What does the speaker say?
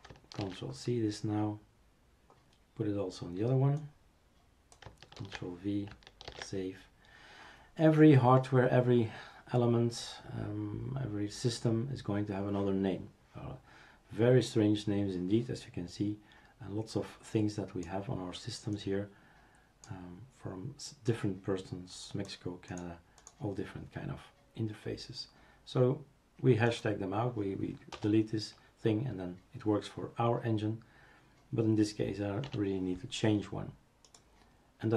Control C this now, put it also on the other one, Control V, save. Every hardware, every element, every system is going to have another name. Very strange names indeed, as you can see, and lots of things that we have on our systems here from different persons, Mexico, Canada, all different kind of interfaces. So we hashtag them out, we delete this thing, and then it works for our engine. But in this case I really need to change one.